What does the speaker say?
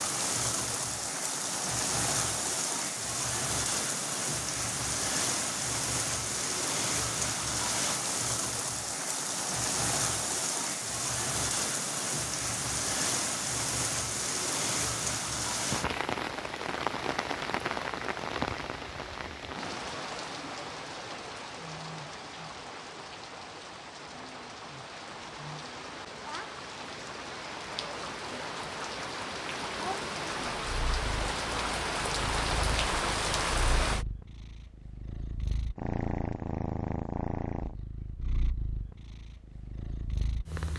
(no speech)